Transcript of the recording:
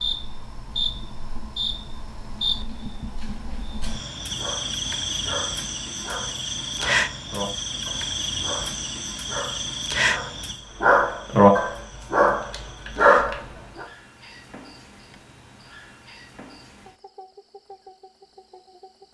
(no speech)